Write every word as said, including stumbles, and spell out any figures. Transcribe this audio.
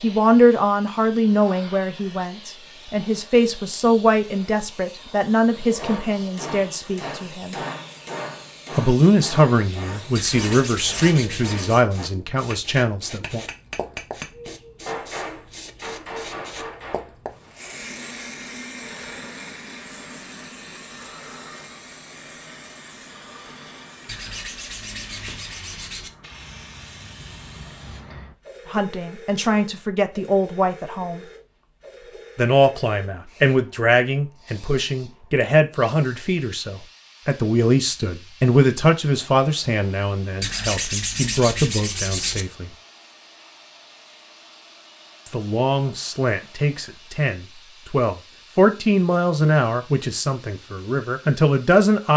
He wandered on hardly knowing where he went, and his face was so white and desperate that none of his companions dared speak to him. A balloonist hovering here would see the river streaming through these islands in countless channels that won't. Hunting and trying to forget the old wife at home. Then all climb out, and with dragging and pushing, get ahead for a hundred feet or so. At the wheel he stood, and with a touch of his father's hand now and then to help him, he brought the boat down safely. The long slant takes it ten, twelve, fourteen miles an hour, which is something for a river, until a dozen